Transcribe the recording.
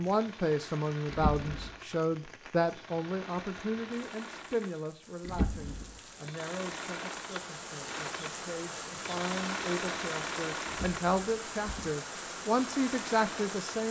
One face among the Bowdens showed that only opportunity and stimulus were lacking. A narrow set of circumstances had caged a fine, able character and held it captive. One sees exactly the same